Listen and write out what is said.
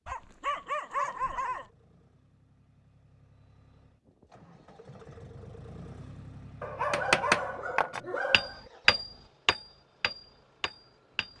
(no speech)